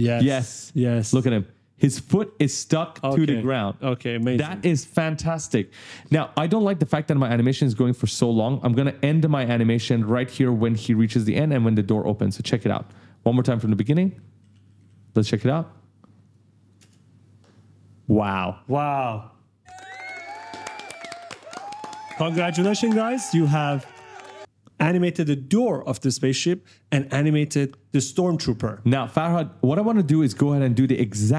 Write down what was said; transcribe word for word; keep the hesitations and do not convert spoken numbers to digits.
Yes. Yes. Yes. Look at him. His foot is stuck okay. to the ground. Okay, amazing. That is fantastic. Now, I don't like the fact that my animation is going for so long. I'm going to end my animation right here when he reaches the end and when the door opens. So check it out. One more time from the beginning. Let's check it out. Wow. Wow. Congratulations, guys. You have animated the door of the spaceship and animated the stormtrooper. Now, Farhad, what I want to do is go ahead and do the exact